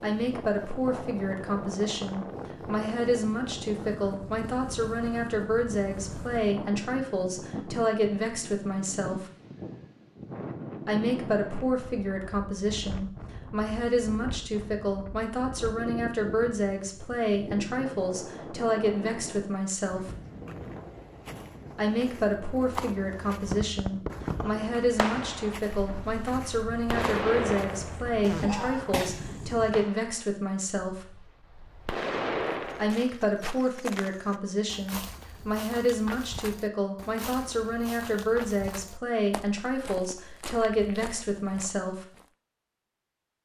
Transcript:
I make but a poor figure at composition. My head is much too fickle. My thoughts are running after birds' eggs, play, and trifles, till I get vexed with myself. I make but a poor figure at composition. My head is much too fickle. My thoughts are running after birds' eggs, play, and trifles, till I get vexed with myself. I make but a poor figure at composition. My head is much too fickle. My thoughts are running after birds' eggs, play, and trifles, till I get vexed with myself. I make but a poor figure at composition. My head is much too fickle. My thoughts are running after birds' eggs, play, and trifles, till I get vexed with myself.